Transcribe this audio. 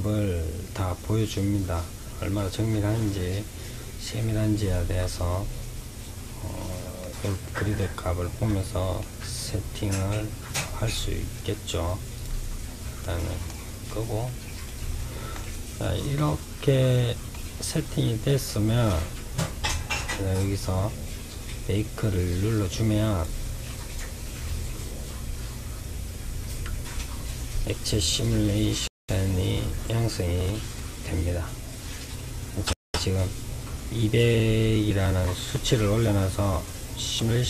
뭘 다 보여줍니다. 얼마나 정밀한지 세밀한지에 대해서 그리드 값을 보면서 세팅을 할 수 있겠죠. 일단은 끄고, 자, 이렇게 세팅이 됐으면 여기서 메이크를 눌러주면 액체 시뮬레이션이 형성이 됩니다. 지금 200이라는 수치를 올려놔서 시뮬레이션